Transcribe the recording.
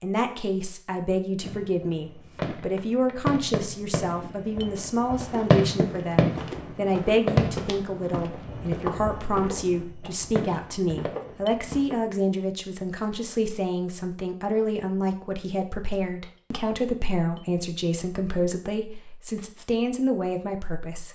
In that case, I beg you to forgive me. But if you are conscious yourself of even the smallest foundation for them, then I beg you to think a little, and if your heart prompts you, to speak out to me." Alexey Alexandrovitch was unconsciously saying something utterly unlike what he had prepared. "Encounter the peril," answered Jason composedly, "since it stands in the way of my purpose.